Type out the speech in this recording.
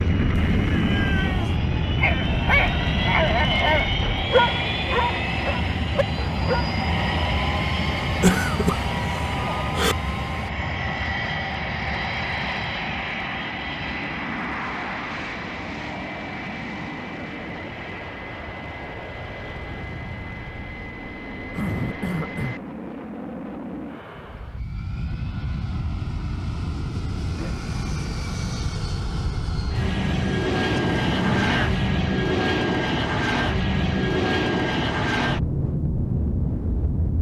(no speech)